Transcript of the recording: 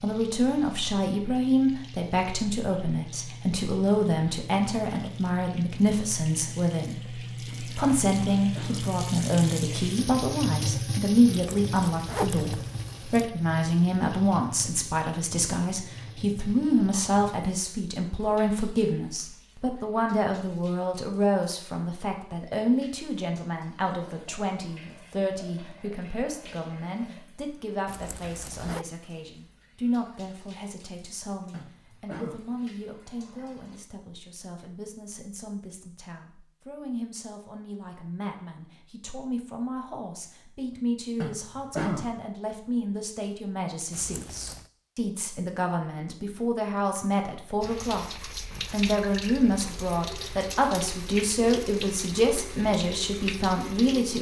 On the return of Shah Ibrahim, they begged him to open it and to allow them to enter and admire the magnificence within. Consenting, he brought not only the key but the light and immediately unlocked the door. Recognizing him at once, in spite of his disguise, he threw himself at his feet, imploring forgiveness. But the wonder of the world arose from the fact that only 2 gentlemen out of the 20, 30 who composed the government did give up their places on this occasion. Do not therefore hesitate to sell me, and with the money you obtain go and establish yourself in business in some distant town. Throwing himself on me like a madman, he tore me from my horse, beat me to his heart's content, and left me in the state your majesty sees. Seats in the government before the house met at 4 o'clock, and there were rumors abroad that others would do so if the suggested measures should be found really to